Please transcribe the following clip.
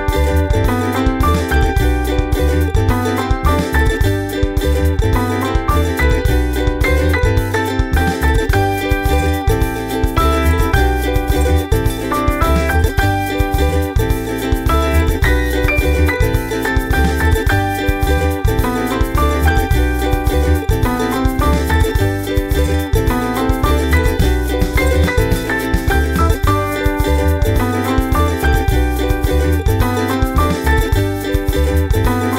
(no speech)